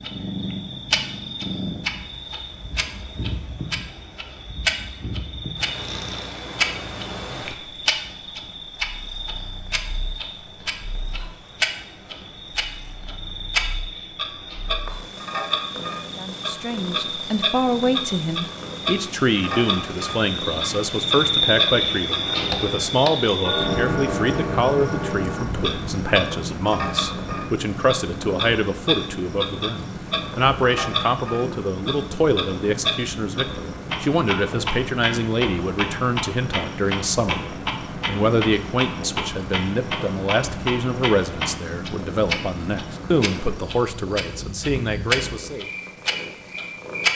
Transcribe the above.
Strange and far away to him. Each tree doomed to this flaying process was first attacked by Creedle. With a small billhook, he carefully freed the collar of the tree from twigs and patches of moss, which encrusted it to a height of a foot or two above the ground, an operation comparable to the little toilet of the executioner's victim. She wondered if his patronizing lady would return to Hintock during the summer, and whether the acquaintance which had been nipped on the last occasion of her residence there would develop on the next. Soon put the horse to rights, and seeing that Grace was safe,